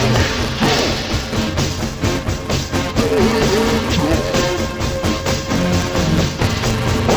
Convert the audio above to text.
(no speech)